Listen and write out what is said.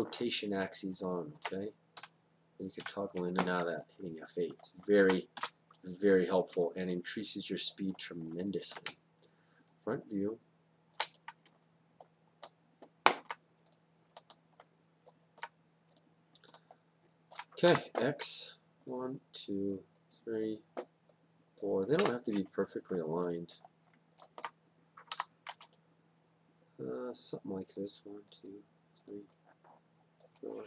rotation axes on, okay? And you can toggle in and out of that hitting F8. It's very, very helpful and increases your speed tremendously. Front view. Okay, X, 1, 2, 3, 4. They don't have to be perfectly aligned. Something like this. 1, 2, 3, 4.